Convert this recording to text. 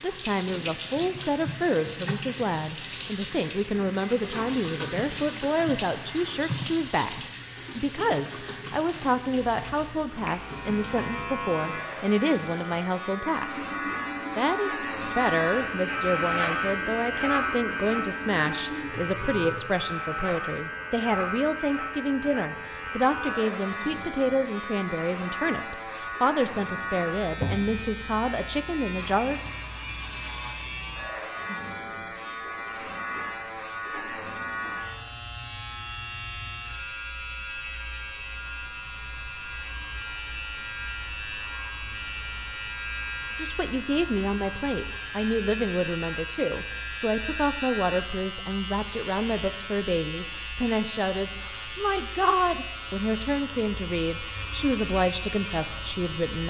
This time it was a full set of furs for Mrs. Ladd, and to think we can remember the time he was a barefoot boy without 2 shirts to his back. Because I was talking about household tasks in the sentence before, and it is one of my household tasks. That is better, Miss Dearborn answered, though I cannot think going to smash is a pretty expression for poetry. They had a real Thanksgiving dinner. The doctor gave them sweet potatoes and cranberries and turnips. Father sent a spare rib, and Mrs. Cobb a chicken and a jar. Just what you gave me on my plate. I knew Living would remember too, so I took off my waterproof and wrapped it round my books for a baby. Then I shouted, "My God!" When her turn came to read, she was obliged to confess that she had written